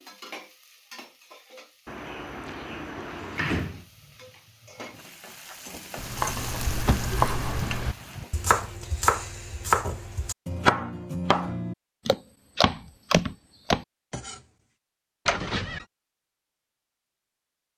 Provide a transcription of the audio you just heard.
(no speech)